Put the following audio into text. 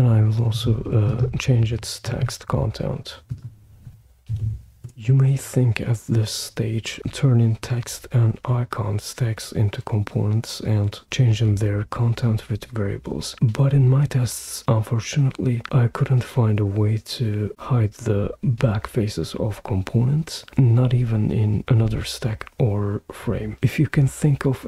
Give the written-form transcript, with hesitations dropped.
And I will also change its text content. You may think at this stage turning text and icon stacks into components and changing their content with variables. But in my tests, unfortunately, I couldn't find a way to hide the back faces of components, not even in another stack or frame. If you can think of